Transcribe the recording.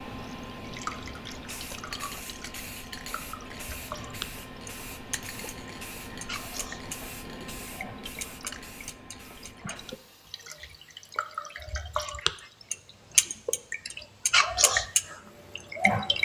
(no speech)